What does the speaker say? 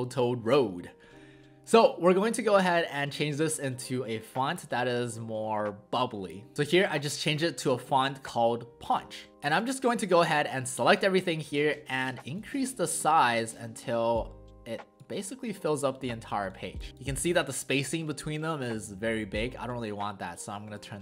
Toad Road. So we're going to go ahead and change this into a font that is more bubbly. So here I just changed it to a font called Punch. And I'm just going to go ahead and select everything here and increase the size until it basically fills up the entire page. You can see that the spacing between them is very big. I don't really want that, so I'm going to turn